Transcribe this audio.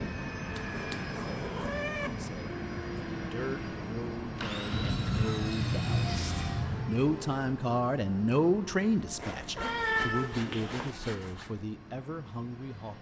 So, dirt road dug and no ballast. No time card and no train dispatch would be able to serve for the ever-hungry hawker.